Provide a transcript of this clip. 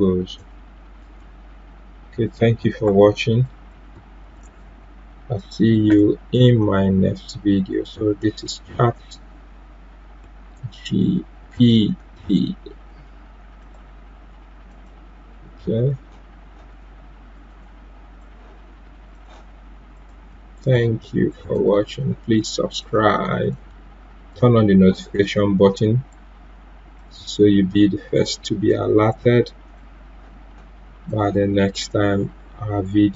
goes. Okay, thank you for watching. I'll see you in my next video. So this is ChatGPT. Okay, thank you for watching. Please subscribe, turn on the notification button so you'll be the first to be alerted by the next time our video.